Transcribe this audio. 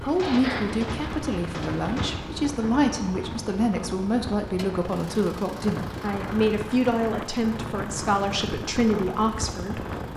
Cold meat will do capitally for the lunch, which is the light in which Mr. Lennox will most likely look upon a 2 o'clock dinner. I made a futile attempt for a scholarship at Trinity, Oxford.